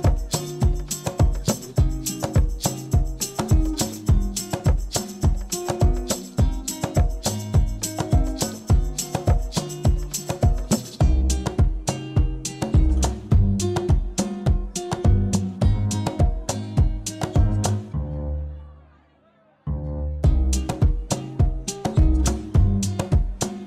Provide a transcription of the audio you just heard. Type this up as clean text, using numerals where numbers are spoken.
(no speech)